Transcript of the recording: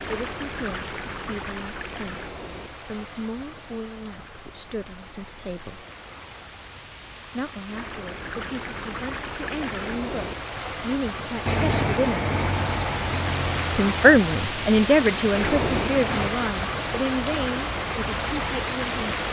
It was from here that the feeble light came, from a small oil lamp which stood on the centre table. Not long afterwards, the two sisters went to angle in the boat, meaning to catch fish for dinner. Him firmly, and endeavoured to untwist his beard from the line, but in vain, it was too tightly entangled.